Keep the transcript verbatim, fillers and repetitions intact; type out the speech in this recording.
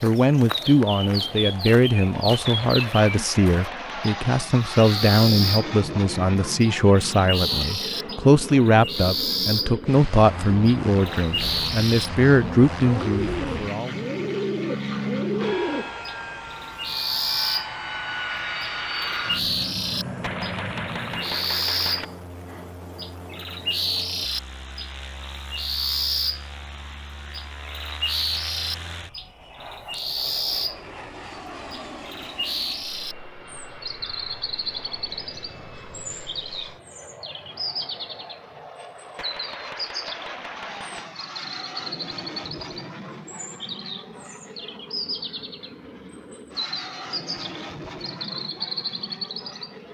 For when with due honors they had buried him also hard by the seer, they cast themselves down in helplessness on the seashore silently, closely wrapped up, and took no thought for meat or drink, and their spirit drooped in grief for all.